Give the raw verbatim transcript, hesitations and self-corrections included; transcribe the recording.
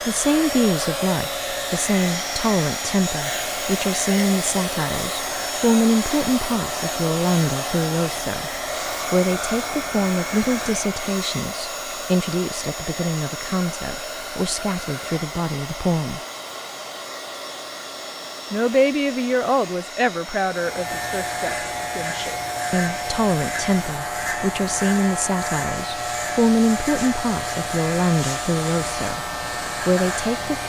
The same views of life, the same tolerant temper, which are seen in the satires, form an important part of the Orlando Furioso, where they take the form of little dissertations, introduced at the beginning of a canto, or scattered through the body of the poem. No baby of a year old was ever prouder of his first step than she. And tolerant temper, which are seen in the satires, form an important part of the Orlando Furioso, where they take the